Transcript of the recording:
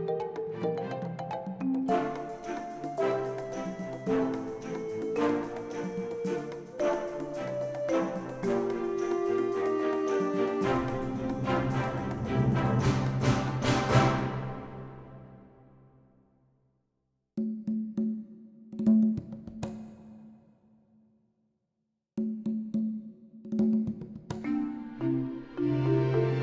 (no speech)